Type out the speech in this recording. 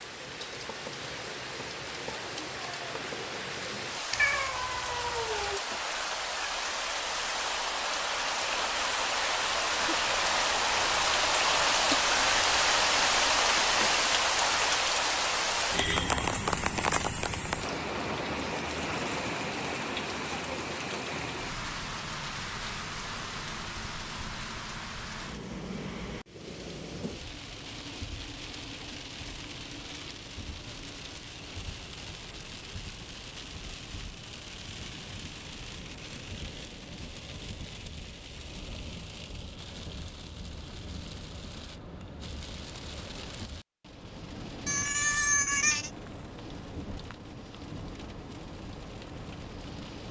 (no speech)